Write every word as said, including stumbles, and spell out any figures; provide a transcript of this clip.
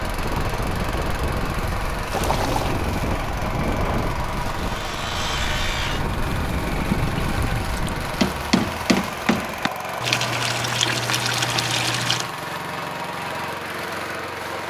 (no speech)